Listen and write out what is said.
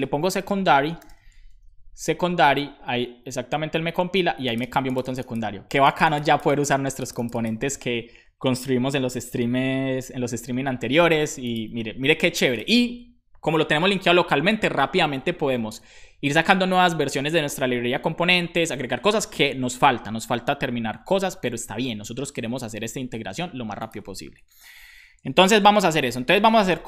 le pongo secondary, ahí exactamente él me compila y ahí me cambia un botón secundario. Qué bacano ya poder usar nuestros componentes que construimos en los streaming anteriores. Y mire qué chévere. Y como lo tenemos linkeado localmente, rápidamente podemos ir sacando nuevas versiones de nuestra librería de componentes, agregar cosas que nos falta terminar cosas, pero está bien, nosotros queremos hacer esta integración lo más rápido posible. Entonces vamos a hacer eso. Entonces vamos a hacer